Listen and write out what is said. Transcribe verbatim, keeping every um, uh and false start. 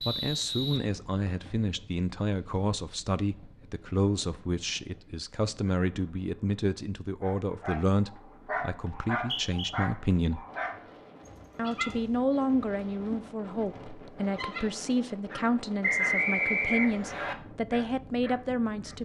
But as soon as I had finished the entire course of study, at the close of which it is customary to be admitted into the order of the learned, I completely changed my opinion. Now to be no longer any room for hope, and I could perceive in the countenances of my companions that they had made up their minds to